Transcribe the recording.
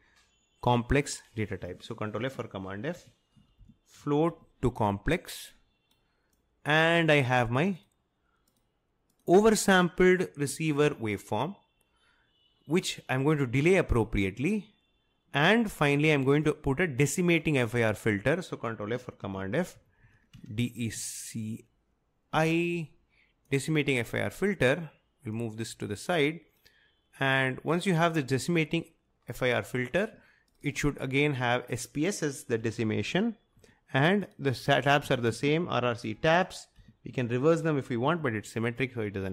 complex data type. So Control F or Command F, float to complex, and I have my oversampled receiver waveform, which I'm going to delay appropriately. And finally, I'm going to put a decimating FIR filter. So Control F or Command F, DECI, decimating FIR filter. We'll move this to the side. And once you have the decimating FIR filter, it should again have SPS as the decimation. And the tabs are the same, RRC tabs. We can reverse them if we want, but it's symmetric, so it doesn't